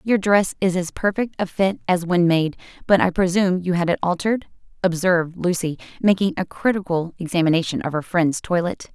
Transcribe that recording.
Your dress is as perfect a fit as when made, but I presume you had it altered?" observed Lucy, making a critical examination of her friend's toilet.